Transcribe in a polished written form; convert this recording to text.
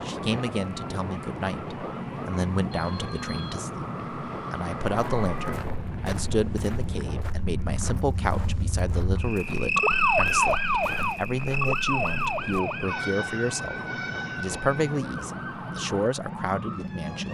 She came again to tell me good night, and then went down to the train to sleep, and I put out the lantern, and stood within the cave, and made my simple couch beside the little rivulet, and slept. And everything that you want, you will procure for yourself. It is perfectly easy. The shores are crowded with mansions